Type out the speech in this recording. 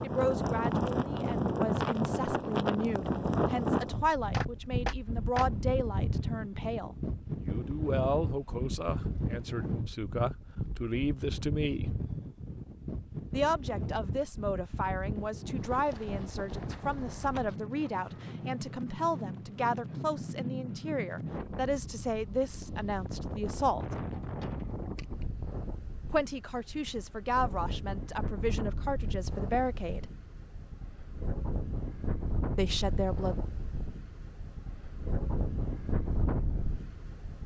It rose gradually and was incessantly renewed, hence a twilight which made even the broad daylight turn pale. "You do well, Hokosa," answered Umsuka, "to leave this to me." The object of this mode of firing was to drive the insurgents from the summit of the redoubt, and to compel them to gather close in the interior; that is to say, this announced the assault. 20 cartouches for Gavroche meant a provision of cartridges for the barricade. They shed their blood.